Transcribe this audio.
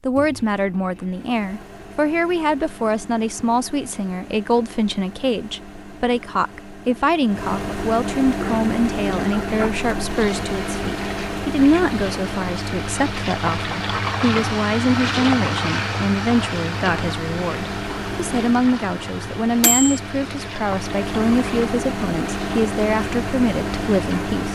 The words mattered more than the air, for here we had before us not a small sweet singer, a goldfinch in a cage, but a cock, a fighting cock with well-trimmed comb and tail and a pair of sharp spurs to its feet. He did not go so far as to accept that offer. He was wise in his generation, and eventually got his reward. It is said among the gauchos that when a man has proved his prowess by killing a few of his opponents, he is thereafter permitted to live in peace.